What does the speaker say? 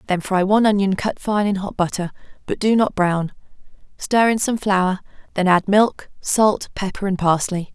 Then fry 1 onion cut fine in hot butter, but do not brown. Stir in some flour, then add milk, salt, pepper and parsley.